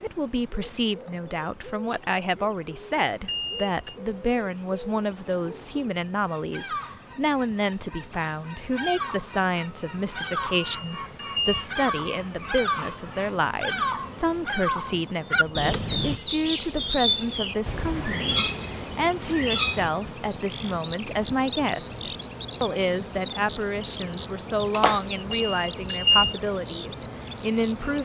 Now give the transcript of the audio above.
It will be perceived, no doubt, from what I have already said, that the Baron was one of those human anomalies now and then to be found, who make the science of mystification the study and the business of their lives. Some courtesy, nevertheless, is due to the presence of this company, and to yourself at this moment as my guest. The is that apparitions were so long in realizing their possibilities, in improving